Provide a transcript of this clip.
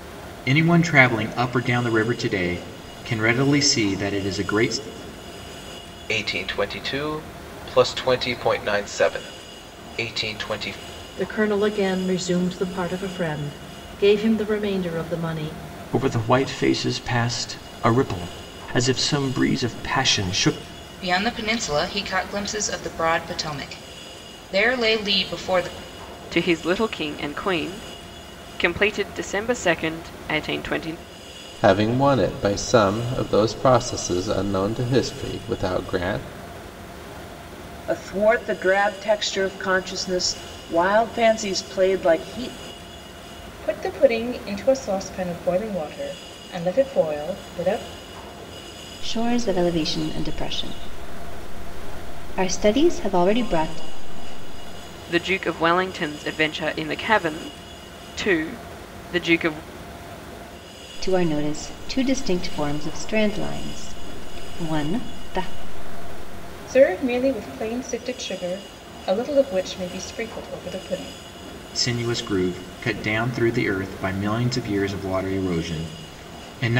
Anyone traveling up or down the river today can readily see that it is a great 1822 plus 20.97. 1820. The colonel again resumed the part of a friend, gave him the remainder of the money. Over the white faces passed a ripple, as if some breeze of passion shook. Beyond the peninsula he caught glimpses of the broad Potomac. There lay Lee before the... To his little king and queen, completed December 2nd, 1820. Having won it by some of those processes unknown to history without grant. Athwart the drab texture of consciousness, wild fancies played like heat. Put the pudding into a saucepan of boiling water and let it boil without... Shores of elevation and depression. Our studies have already brought the Duke of Wellington's adventure in the cavern to the Duke of... To our notice, two distinct forms of strand lines. One, the... Serve merely with plain sifted sugar, a little of which may be sprinkled over the pudding. Sinuous groove, cut down through the earth by millions of years of water erosion, and